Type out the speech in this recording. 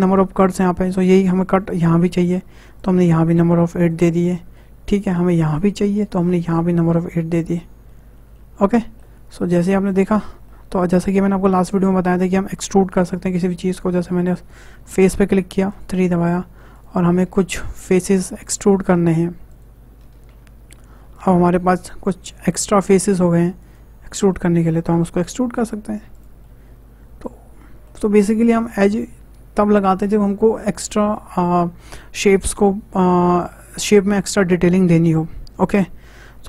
Number of cuts यहाँ पे, सो यही हमें कट यहाँ भी चाहिए तो हमने यहाँ भी नंबर ऑफ 8 दे दिए। ठीक है, हमें यहाँ भी चाहिए तो हमने यहाँ भी नंबर ऑफ 8 दे दिए। ओके, सो जैसे आपने देखा, तो जैसे कि मैंने आपको लास्ट वीडियो में बताया था कि हम एक्सट्रूड कर सकते हैं किसी भी चीज़ को। जैसे मैंने फेस पे क्लिक किया, 3 दबाया और हमें कुछ फेसेस एक्सट्रूड करने हैं। अब हमारे पास कुछ एक्स्ट्रा फेसेस हो गए हैं एक्सट्रूड करने के लिए, तो हम उसको एक्सट्रूड कर सकते हैं। तो बेसिकली हम एज तब लगाते हैं जब हमको एक्स्ट्रा शेप्स को शेप में एक्स्ट्रा डिटेलिंग देनी हो। ओके,